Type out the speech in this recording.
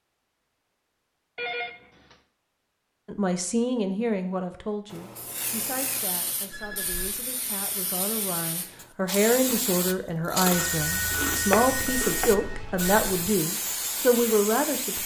My seeing and hearing what I've told you. Besides that, I saw that Elizabeth Cat was on a run, her hair in disorder, and her eyes red. Small piece of ilk, and that would do. So we were rather surprised